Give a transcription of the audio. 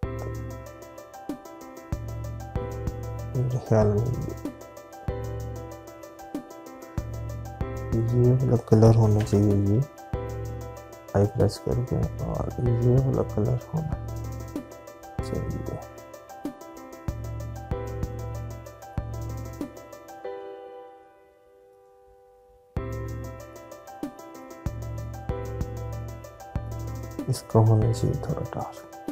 मेरे ख्याल में ये वाला कलर होना चाहिए, ये आई प्रेस करके, और ये वाला कलर होना चाहिए। इसका होना चाहिए थोड़ा डार्क।